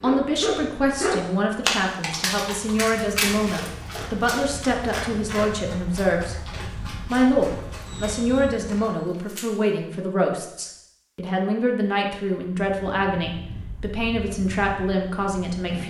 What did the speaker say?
On the bishop requesting one of the chaplains to help the Signora Desdemona, the butler stepped up to his lordship and observed, "My lord, la Signora Desdemona will prefer waiting for the roasts." It had lingered the night through in dreadful agony, the pain of its entrapped limb causing it to make